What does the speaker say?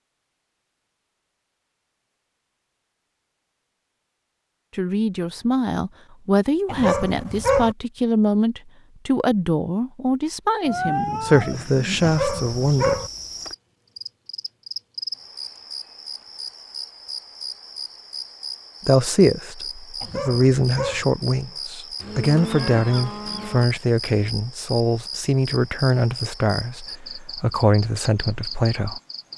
To read your smile, whether you happen at this particular moment to adore or despise him. 30. The shafts of wonder. Thou seest that the reason has short wings. Again for doubting, furnish the occasion, souls seeming to return unto the stars, according to the sentiment of Plato.